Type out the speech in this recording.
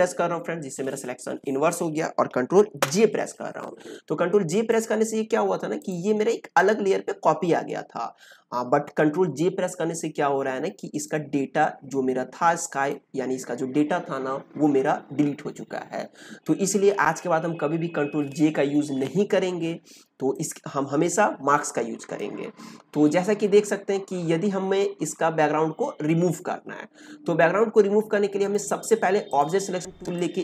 Press कर रहा हूँ फ्रेंड्स, जिससे मेरा सिलेक्शन इन्वर्स हो गया, और कंट्रोल जे प्रेस कर रहा हूँ। तो कंट्रोल जे प्रेस करने से ये क्या हुआ था ना कि ये मेरा एक अलग लेयर पे कॉपी आ गया था, बट कंट्रोल जे प्रेस करने से क्या हो रहा है ना कि इसका डेटा जो मेरा था स्काई, यानी इसका जो डेटा था ना वो मेरा डिलीट हो चुका है। तो इसलिए आज के बाद हम कभी भी कंट्रोल जे का यूज़ नहीं करेंगे, तो हम हमेशा मार्क्स का यूज करेंगे। तो जैसा कि देख सकते हैं कि यदि हमें इसका बैकग्राउंड को रिमूव करना है, तो बैकग्राउंड को रिमूव करने के लिए हमें सबसे पहले ऑब्जेक्ट सिलेक्शन टूल लेके